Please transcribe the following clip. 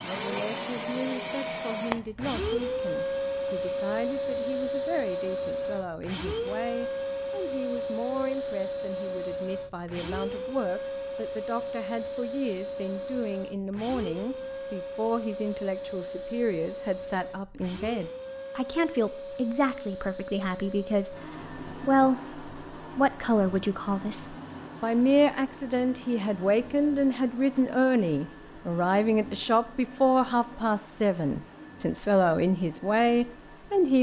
Nevertheless, his new respect for him did not weaken. He decided that he was a very decent fellow in his way, and he was more impressed than he would admit by the amount of work that the doctor had for years been doing in the morning before his intellectual superiors had sat up in bed. I can't feel exactly perfectly happy because, well, what colour would you call this? By mere accident he had wakened and had risen early, arriving at the shop before 7:30. Decent fellow in his way, and he